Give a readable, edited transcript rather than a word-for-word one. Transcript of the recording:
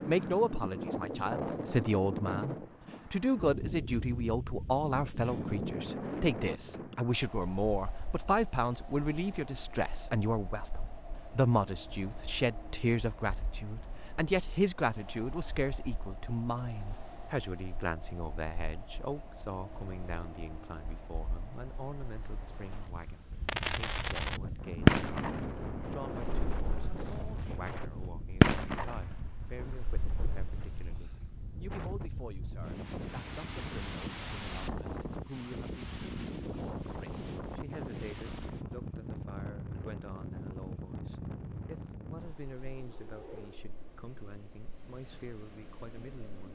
"Make no apologies, my child," said the old man. "To do good is a duty we owe to all our fellow creatures. Take this, I wish it were more, but £5 will relieve your distress, and you are welcome." The modest youth shed tears of gratitude, and yet his gratitude was scarce equal to mine. Casually glancing over the hedge, Oak saw coming down the incline before him an ornamental spring waggon, made slow and gaily, drawn by 2 horses, the waggoner walking at one side, bearing a whip perpendicularly. "You behold before you, sir, that Dr. Grimnose, the monopolist, whom you have been pleased to call great." She hesitated, looked at the fire, and went on in a low voice. "If what has been arranged about me should come to anything, my sphere will be quite a middling one.